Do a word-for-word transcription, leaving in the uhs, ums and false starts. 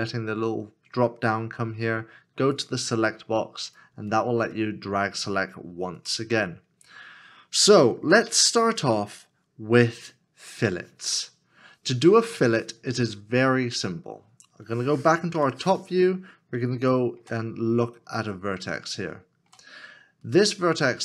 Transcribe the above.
letting the little drop down come here, go to the select box, and that will let you drag select once again. So let's start off with fillets. To do a fillet, it is very simple. I'm going to go back into our top view. We're going to go and look at a vertex here. This vertex